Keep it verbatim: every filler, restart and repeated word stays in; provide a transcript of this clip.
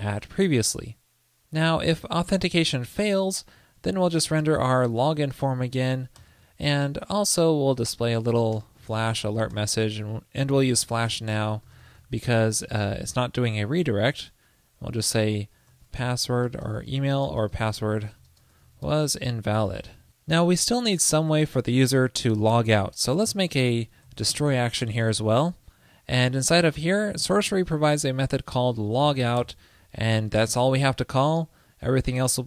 had previously. Now, if authentication fails, then we'll just render our login form again, and also we'll display a little Flash alert message, and, and we'll use Flash now because uh, it's not doing a redirect. We'll just say password or email or password was invalid. Now we still need some way for the user to log out, so let's make a destroy action here as well. And inside of here, Sourcery provides a method called logout, and that's all we have to call. Everything else will